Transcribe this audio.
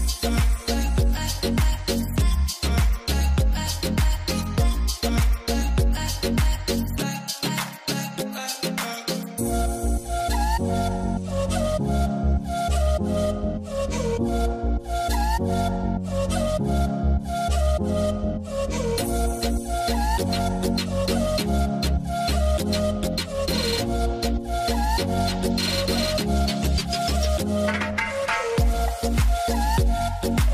(no speech)